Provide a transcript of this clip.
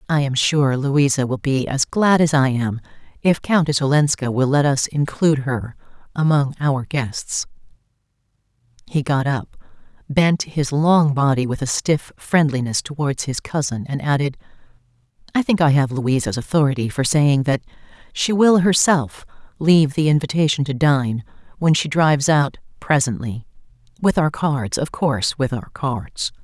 I am sure Louisa will be as glad as I am if Countess Olenska will let us include her among our guests." He got up, bent his long body with a stiff friendliness towards his cousin, and added, "I think I have Louisa's authority for saying that she will herself leave the invitation to dine when she drives out presently. With our cards, of course, with our cards."